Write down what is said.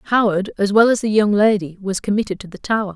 Howard, as well as the young lady, was committed to the Tower.